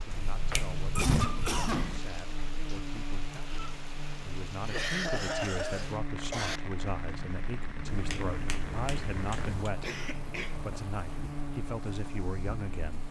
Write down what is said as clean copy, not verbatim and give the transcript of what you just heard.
not tell what was sad or deeply passionate. He was not ashamed of the tears that brought the smart to his eyes and the ache to his throat. His eyes had not been wet, but tonight he felt as if he were young again,